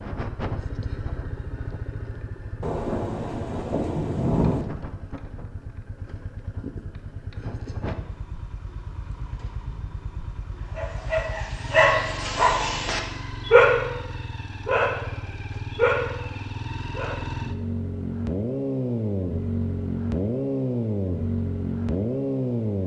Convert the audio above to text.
(no speech)